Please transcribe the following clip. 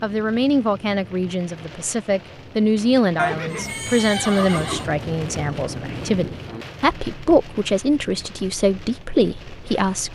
Of the remaining volcanic regions of the Pacific, the New Zealand Islands present some of the most striking examples of activity. "Happy book which has interested you so deeply," he asked.